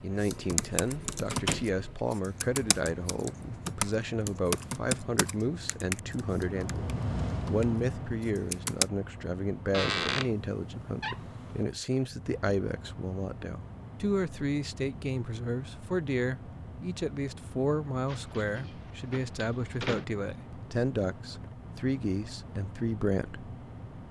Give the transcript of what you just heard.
In 1910, Dr. T.S. Palmer credited Idaho with the possession of about 500 moose and 200 antelope. 1 myth per year is not an extravagant bag for any intelligent hunter, and it seems that the ibex will not down. 2 or 3 state game preserves for deer, each at least 4 miles square, should be established without delay. 10 ducks, 3 geese, and 3 brant.